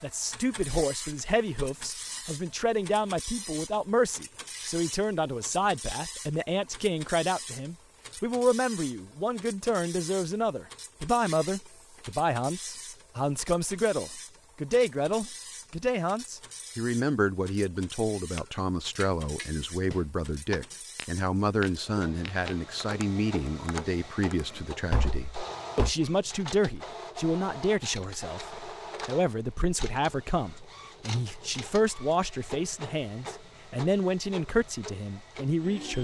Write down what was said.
That stupid horse with his heavy hoofs has been treading down my people without mercy. So he turned onto a side path, and the Ant King cried out to him, "We will remember you. One good turn deserves another. Goodbye, Mother." "Goodbye, Hans." Hans comes to Gretel. "Good day, Gretel." "Good day, Hans." He remembered what he had been told about Thomas Strello and his wayward brother Dick, and how mother and son had had an exciting meeting on the day previous to the tragedy. "But she is much too dirty. She will not dare to show herself." However, the prince would have her come, and she first washed her face and hands, and then went in and curtsied to him, and he reached her